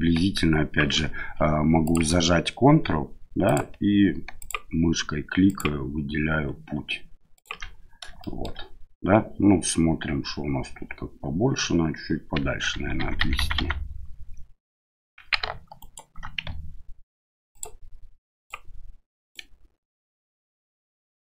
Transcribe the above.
приблизительно, опять же, могу зажать Ctrl, да, и мышкой кликаю, выделяю путь. Вот, да, ну, смотрим, что у нас тут как побольше, но чуть подальше, наверное, отвести.